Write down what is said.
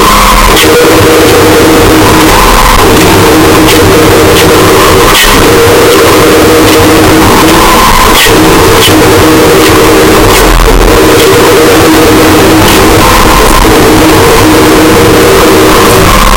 (no speech)